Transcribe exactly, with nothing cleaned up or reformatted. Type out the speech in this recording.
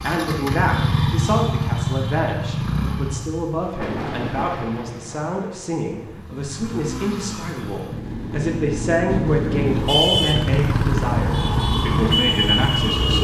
And looking back, he saw that the castle had vanished, but still above him and about him was the sound of singing, of a sweetness indescribable, as if they sang who had gained all that they could desire. It was made in an axis